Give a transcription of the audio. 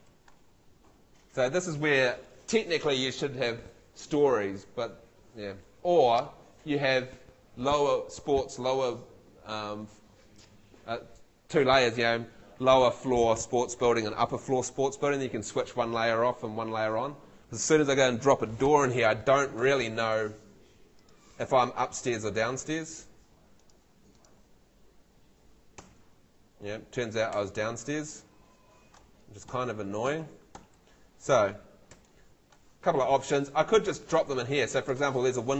So this is where technically you should have stories, but yeah. Or you have lower sports, lower 2 layers, you know, lower floor sports building and upper floor sports building. You can switch one layer off and one layer on. As soon as I go and drop a door in here, I don't really know if I'm upstairs or downstairs. Yeah, turns out I was downstairs, which is kind of annoying. So, a couple of options. I could just drop them in here. So, for example, there's a window.